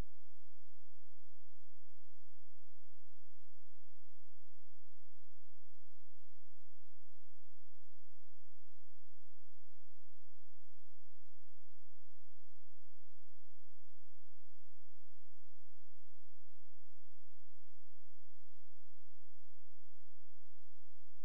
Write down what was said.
(no speech)